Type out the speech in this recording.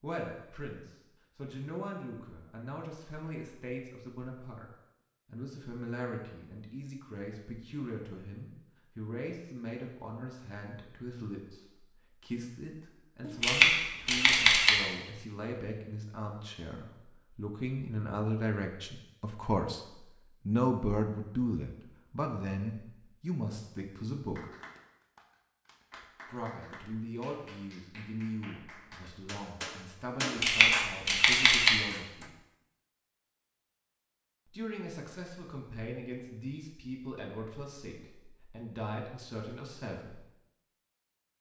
Well, prince, so Genoa and Lucca are now just family estates of the Bonaparte; and with the familiarity and easy grace peculiar to him, he raised the maid of honour's hand to his lips, kissed it, and swung it to and fro as he lay back in his arm chair, looking in another direction. Of course, no bird would do that; but then, you must stick to the book. The cry between the old geese and the new was long and stubbornly fought out in physical philosophy. During a successful campaign against these people Edward fell sick, and died in 1307.